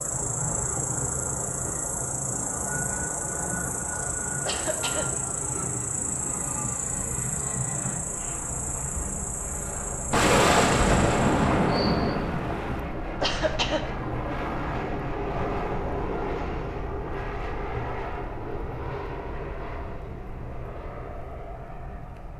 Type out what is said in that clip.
(no speech)